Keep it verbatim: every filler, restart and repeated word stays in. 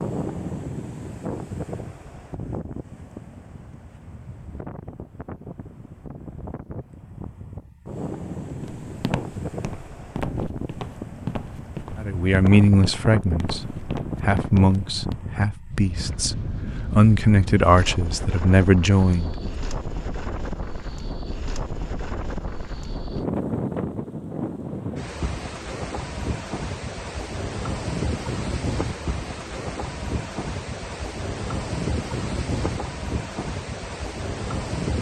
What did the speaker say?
We are meaningless fragments, half monks, half beasts, unconnected arches that have never joined.